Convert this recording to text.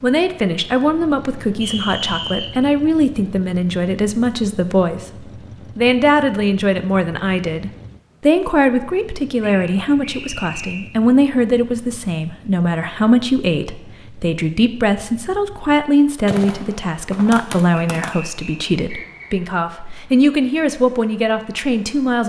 When they had finished, I warmed them up with cookies and hot chocolate, and I really think the men enjoyed it as much as the boys. They undoubtedly enjoyed it more than I did. They inquired with great particularity how much it was costing, and when they heard that it was the same, no matter how much you ate, they drew deep breaths and settled quietly and steadily to the task of not allowing their host to be cheated. Binkhoff, and you can hear us whoop when you get off the train 2 miles